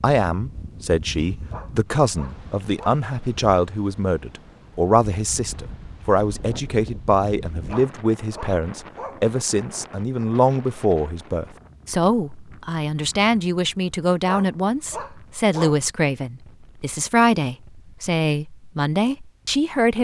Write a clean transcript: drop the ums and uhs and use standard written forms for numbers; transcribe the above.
"I am," said she, "the cousin of the unhappy child who was murdered, or rather his sister, for I was educated by and have lived with his parents ever since and even long before his birth." "So, I understand you wish me to go down at once?" said Louis Craven. "This is Friday. Say, Monday?" She heard him